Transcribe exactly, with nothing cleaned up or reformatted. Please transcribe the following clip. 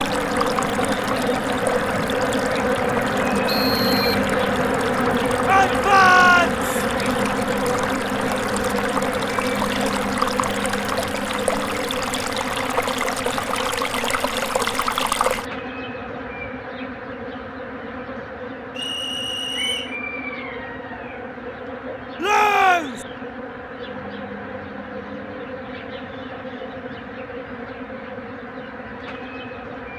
(no speech)